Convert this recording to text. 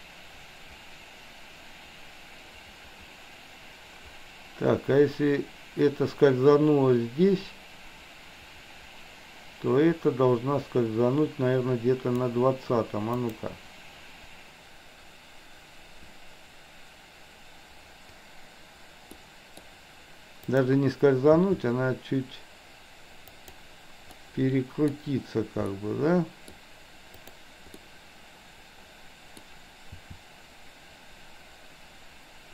Так, а если это скользануло здесь, то это должна скользануть, наверное, где-то на 20-м. А ну-ка. Даже не скользануть, она чуть перекрутится, как бы, да?